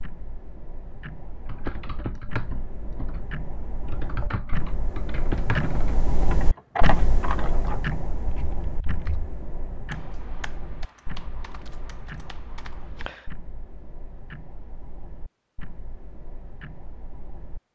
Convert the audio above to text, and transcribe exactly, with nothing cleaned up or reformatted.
(no speech)